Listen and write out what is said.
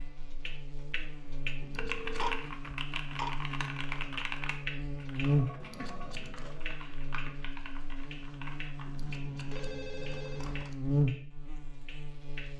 (no speech)